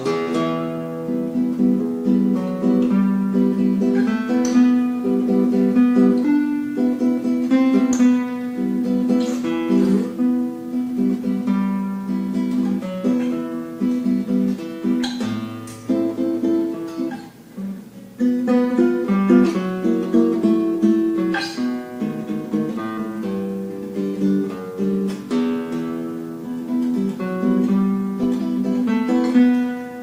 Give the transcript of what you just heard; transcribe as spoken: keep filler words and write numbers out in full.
(no speech)